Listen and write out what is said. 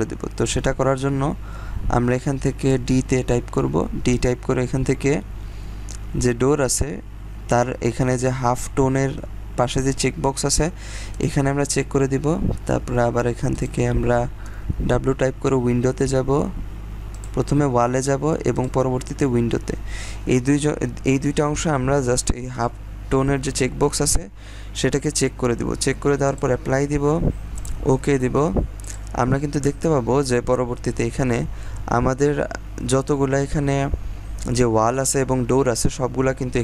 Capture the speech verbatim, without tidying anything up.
দেব। তো সেটা করার জন্য আমরা এখান থেকে ডি তে টাইপ করব, ডি টাইপ করে এখান থেকে যে ডোর আছে তার এখানে যে হাফ টোনের পাশে যে চেক বক্স আছে এখানে আমরা চেক করে দিব। তারপরে আবার এখান থেকে আমরা ডাব্লিউ টাইপ করে উইন্ডোতে যাব, প্রথমে ওয়ালে যাব এবং পরবর্তীতে উইন্ডোতে। এই দুই এই দুইটা অংশ আমরা জাস্ট এই হাফ টোনের যে চেক বক্স আছে সেটাকে চেক করে দিব। চেক করে দেওয়ার পর অ্যাপ্লাই দিব, ওকে দিব। আমরা কিন্তু দেখতে পাবো যে পরবর্তীতে এখানে আমাদের যতগুলো এখানে যে ওয়াল আছে এবং ডোর আছে সবগুলা কিন্তু